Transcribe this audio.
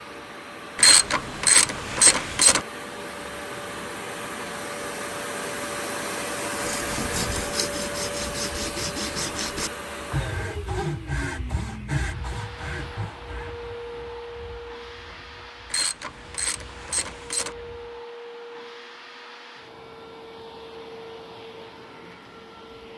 (no speech)